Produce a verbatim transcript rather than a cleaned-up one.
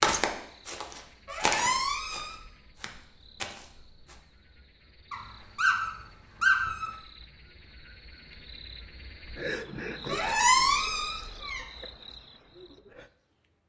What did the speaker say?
(no speech)